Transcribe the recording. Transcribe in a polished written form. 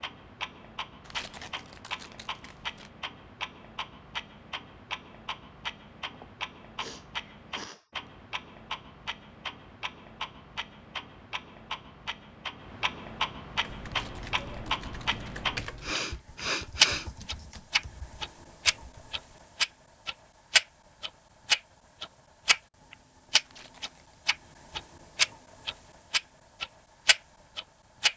(no speech)